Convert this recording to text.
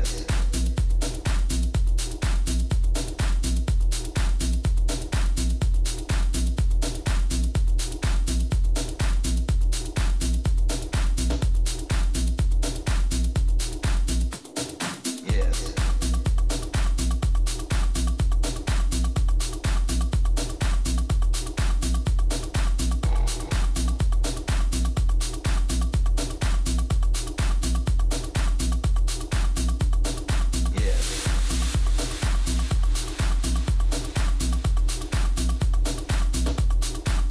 (no speech)